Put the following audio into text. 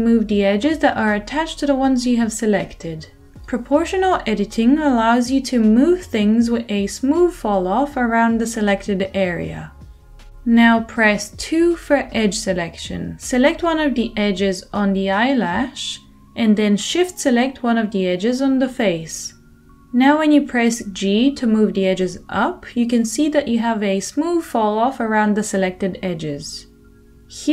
Move the edges that are attached to the ones you have selected. Proportional editing allows you to move things with a smooth fall off around the selected area. Now press 2 for edge selection. Select one of the edges on the eyelash and then shift select one of the edges on the face. Now when you press G to move the edges up, you can see that you have a smooth fall off around the selected edges.